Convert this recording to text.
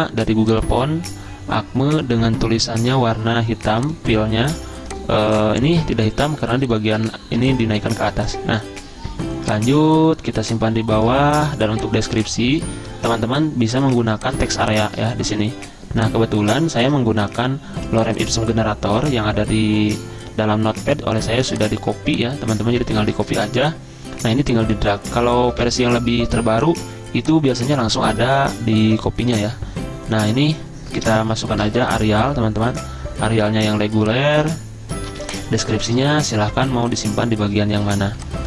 dari Google Font Acme dengan tulisannya warna hitam, filenya ini tidak hitam karena di bagian ini dinaikkan ke atas. Nah, lanjut kita simpan di bawah. Dan untuk deskripsi, teman-teman bisa menggunakan text area ya di sini. Nah, kebetulan saya menggunakan lorem ipsum generator yang ada di dalam notepad oleh saya sudah di copy ya teman-teman, jadi tinggal di copy aja. Nah, ini tinggal di drag. Kalau versi yang lebih terbaru itu biasanya langsung ada di kopinya ya. Nah, ini kita masukkan aja Arial teman-teman, Arialnya yang reguler. Deskripsinya silahkan mau disimpan di bagian yang mana.